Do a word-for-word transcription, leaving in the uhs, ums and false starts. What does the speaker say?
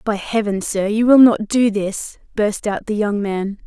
"By heaven, sir, you will not do this," burst out the young man.